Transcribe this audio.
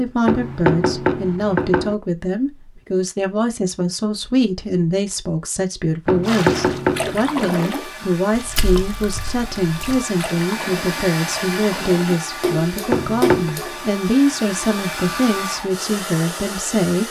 Mother birds and loved to talk with them because their voices were so sweet and they spoke such beautiful words. One day, the wise king was chatting pleasantly with the birds who lived in his wonderful garden, and these are some of the things which he heard them say